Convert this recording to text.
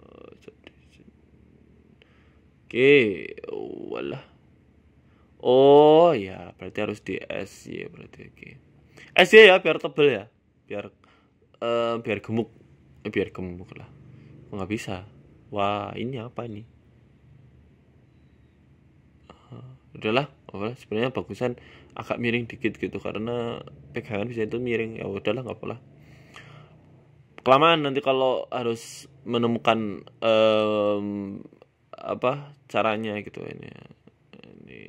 Oke, walah. Oh ya, berarti harus di SY berarti. Oke. SY ya biar tebel ya. Biar gemuk. Biar gemuk lah. Nggak bisa. Wah, ini apa ini? Udahlah, sebenarnya bagusan agak miring dikit gitu karena pegangan bisa itu miring. Ya udahlah, nggak apa-apa. Kelamaan nanti kalau harus menemukan caranya gitu ini.